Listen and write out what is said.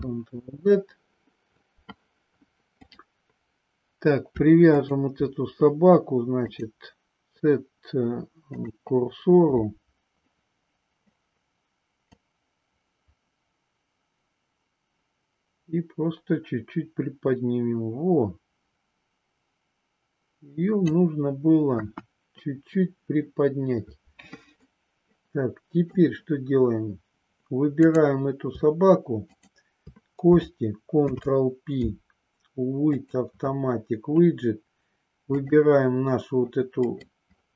Ctrl-Z. Так, привяжем вот эту собаку, значит, set курсору. И просто чуть-чуть приподнимем. Во! Ее нужно было чуть-чуть приподнять. Так, теперь что делаем? Выбираем эту собаку. Кости, Ctrl-P, With Automatic Widget. Выбираем нашу вот эту